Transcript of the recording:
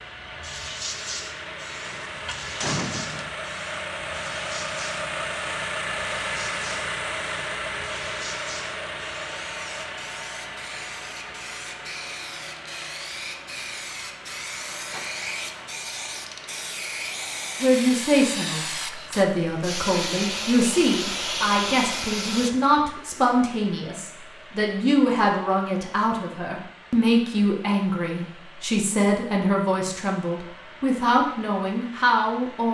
Heard you say so, said the other coldly. You see, I guessed it was not spontaneous, that you had wrung it out of her. Make you angry, she said, and her voice trembled, without knowing how or